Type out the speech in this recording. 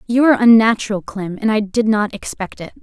You are unnatural, Clem, and I did not expect it.